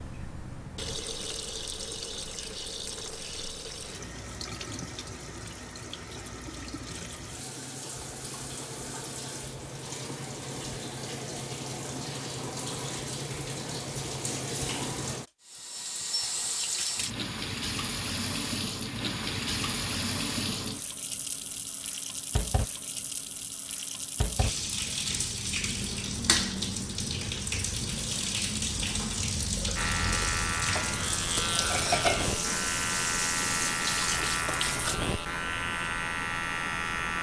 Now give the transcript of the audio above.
(no speech)